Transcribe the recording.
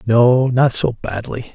No, not so badly.